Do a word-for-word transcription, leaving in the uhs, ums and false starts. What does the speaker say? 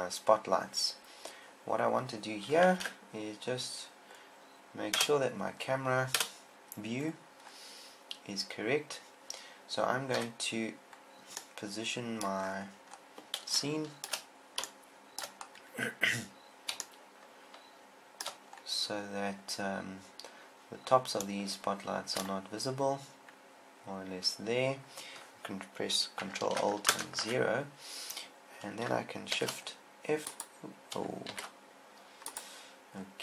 spotlights. What I want to do here is just make sure that my camera view is correct. So I'm going to position my scene so that um, the tops of these spotlights are not visible, more or less there. I can press Control Alt and zero, and then I can Shift F. Oh,